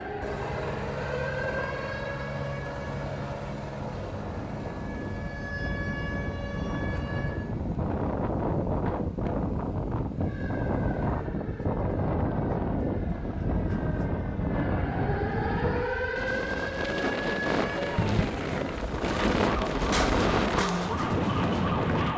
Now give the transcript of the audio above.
(no speech)